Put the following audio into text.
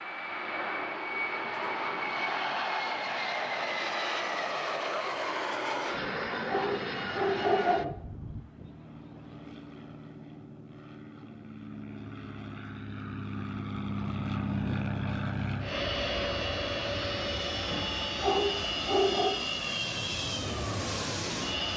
(no speech)